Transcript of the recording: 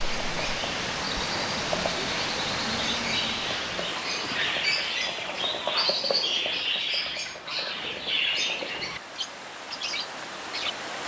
(no speech)